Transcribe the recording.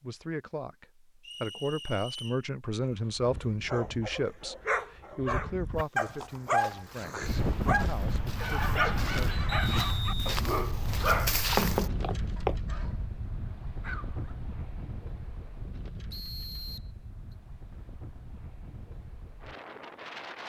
It was 3 o'clock. At 1:15, a merchant presented himself to insure 2 ships. It was a clear profit of 15,000 francs. The house was